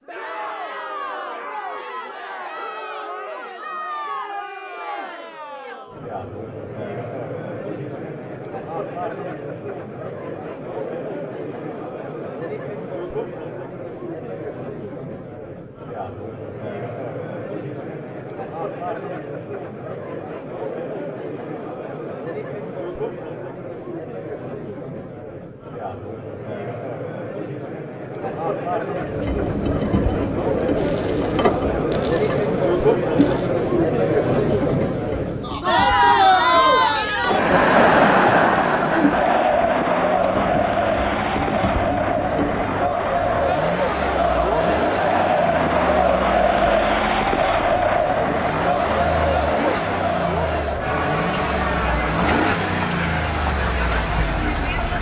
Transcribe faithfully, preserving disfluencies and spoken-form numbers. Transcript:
(no speech)